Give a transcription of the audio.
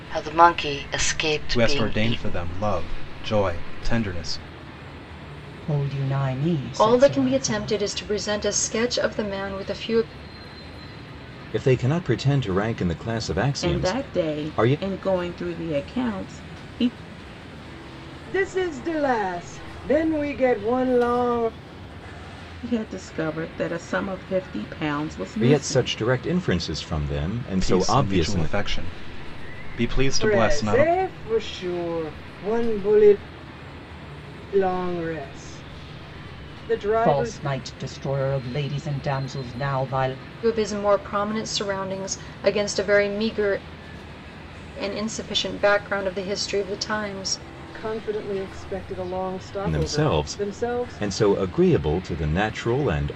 how the monkey escaped being eaten. Who hast ordained for them love, joy, tenderness. Hold you nigh me. All that can be attempted is to present a sketch of the man with a few... If they cannot pretend to rank in the class of axioms... In that day, in going through the accounts, This is the last. Then we get one long... He had discovered that a sum of 50 pounds was missing. Yet such direct inferences from them, and so obvious in affection. Be pleased to bless not... for sure. One bullet, long rest. The false knight, destroyer of ladies and damsels, now vile... Of his more prominent surroundings against a very meager and insufficient background of the history of the times. Confidently expected a long stopover themselves, and so agreeable to the natural and